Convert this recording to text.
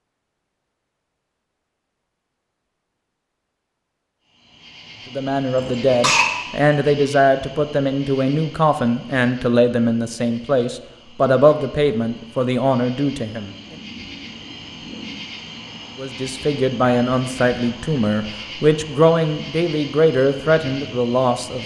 The manner of the dead, and they desired to put them into a new coffin, and to lay them in the same place, but above the pavement, for the honor due to him. He was disfigured by an unsightly tumor, which, growing daily greater, threatened the loss of